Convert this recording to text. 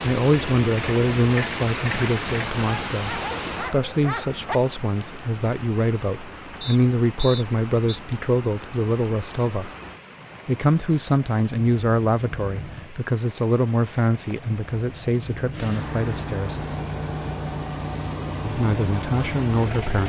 I always wonder at the way rumors fly from Petersburg to Moscow, especially such false ones as that you write about. I mean the report of my brother's betrothal to the little Rostova. They come through sometimes and use our lavatory, because it's a little more fancy and because it saves a trip down a flight of stairs. Neither Natasha nor her parents